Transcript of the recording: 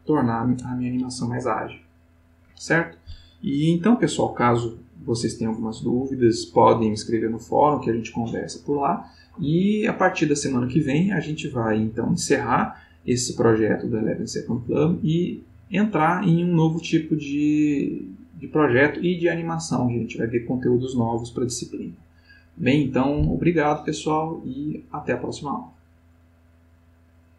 tornar a minha animação mais ágil, certo? E então, pessoal, caso vocês tenham algumas dúvidas, podem me escrever no fórum que a gente conversa por lá. E a partir da semana que vem a gente vai então encerrar esse projeto do 11 Second Plum e entrar em um novo tipo de projeto e de animação. A gente vai ver conteúdos novos para a disciplina. Bem, então, obrigado, pessoal, e até a próxima aula.